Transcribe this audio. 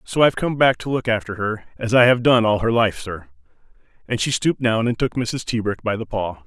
So I've come back to look after her, as I have done all her life, sir." And she stooped down and took Mrs. Tebrick by the paw.